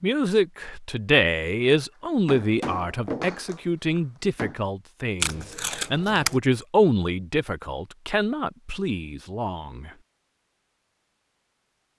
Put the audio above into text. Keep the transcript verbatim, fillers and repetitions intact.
Music today is only the art of executing difficult things, and that which is only difficult cannot please long.